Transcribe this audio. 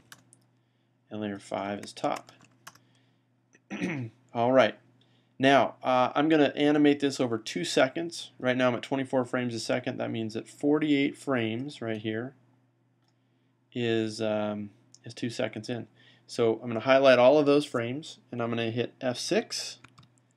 and layer 5 is top. Alright, now I'm going to animate this over 2 seconds. Right now I'm at 24 frames a second. That means that 48 frames right here is 2 seconds in. So I'm going to highlight all of those frames, and I'm going to hit F6,